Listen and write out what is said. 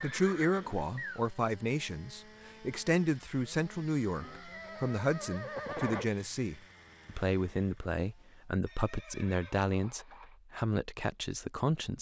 The true Iroquois, or Five Nations, extended through central New York, from the Hudson to the Genesee. Play within the play, and the puppets in their dalliance, Hamlet catches the conscience